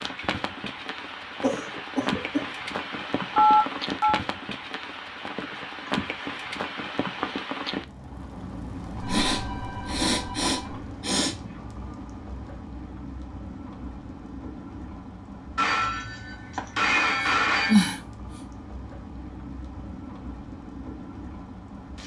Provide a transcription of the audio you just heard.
(no speech)